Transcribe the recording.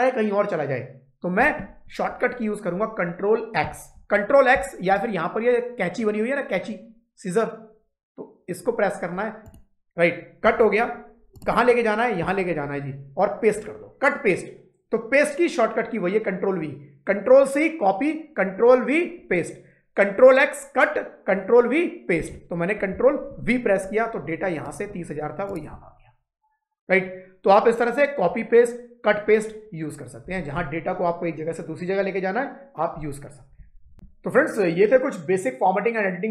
कहीं और चला जाए, तो मैं शॉर्टकट की यूज करूंगा कंट्रोल एक्स, या फिर यहां पर ये कैंची बनी हुई है ना, कैंची सीजर, तो इसको प्रेस करना है, राइट, कट हो गया, कहां लेके जाना है, यहां लेके जाना है जी, और पेस्ट कर दो, कट पेस्ट। तो पेस्ट की शॉर्टकट की वही है control we, control C copy, control we paste, control x cut, control we paste. तो मैंने कंट्रोल वी प्रेस किया तो डेटा यहां से 30,000 था वो यहां आ गया, राइट। तो आप इस तरह से copy paste, cut paste use कर सकते हैं, जहां डेटा को आपको एक जगह से दूसरी जगह लेके जाना है आप यूज कर सकते हैं। तो फ्रेंड्स ये थे कुछ बेसिक फॉर्मेटिंग एंड एडिटिंग